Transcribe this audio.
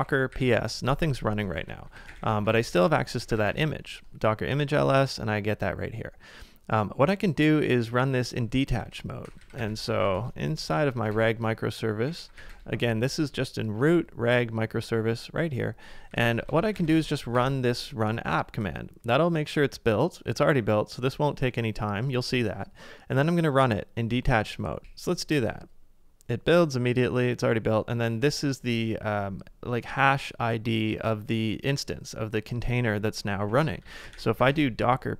Docker PS, nothing's running right now, but I still have access to that image, Docker image ls, and I get that right here. What I can do is run this in detached mode. And so inside of my rag microservice, again, this is just in root rag microservice right here. And what I can do is just run this run app command. That'll make sure it's built. It's already built, so this won't take any time. You'll see that. And then I'm going to run it in detached mode. So let's do that. It builds immediately, it's already built, and then this is the like hash ID of the instance of the container that's now running. So if I do Docker